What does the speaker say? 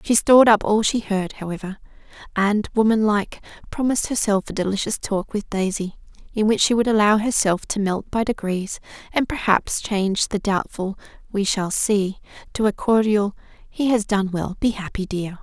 She stored up all she heard, however, and, woman-like, promised herself a delicious talk with Daisy, in which she would allow herself to melt by degrees, and perhaps change the doubtful "we shall see" to a cordial "he has done well, be happy, dear."